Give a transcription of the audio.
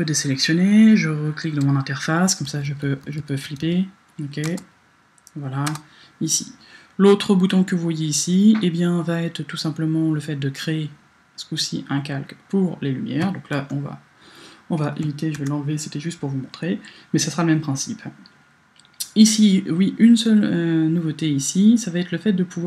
désélectionner, je reclique dans mon interface, comme ça je peux flipper, ok, voilà, ici. L'autre bouton que vous voyez ici, eh bien, va être tout simplement le fait de créer, ce coup-ci, un calque pour les lumières, donc là, on va éviter, je vais l'enlever, c'était juste pour vous montrer, mais ça sera le même principe. Ici, oui, une seule nouveauté ici, ça va être le fait de pouvoir